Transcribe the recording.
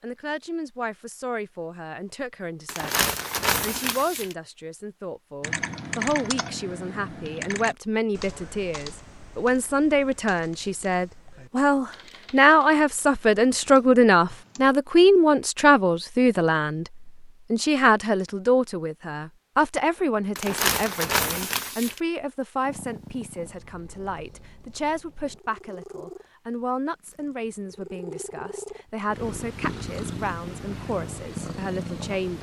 and the clergyman's wife was sorry for her and took her into service. And she was industrious and thoughtful. The whole week she was unhappy and wept many bitter tears. But when Sunday returned, she said, "Well, now I have suffered and struggled enough." Now the queen once travelled through the land, and she had her little daughter with her. After everyone had tasted everything, and 3 of the 5-cent pieces had come to light, the chairs were pushed back a little, and while nuts and raisins were being discussed, they had also catches, rounds, and choruses for her little chamber.